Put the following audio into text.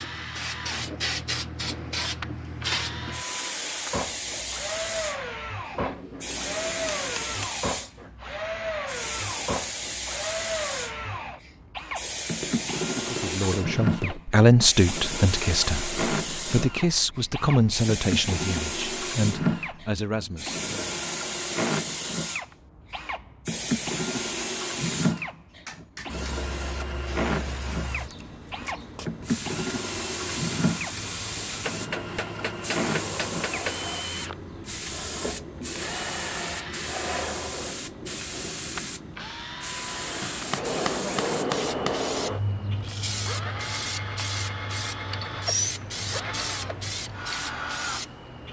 Lord of Shelford. Alan stooped and kissed her, for the kiss was the common salutation of the age, and, as Erasmus